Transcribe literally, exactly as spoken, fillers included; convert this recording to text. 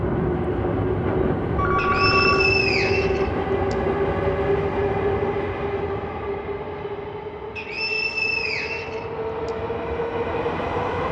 (no speech)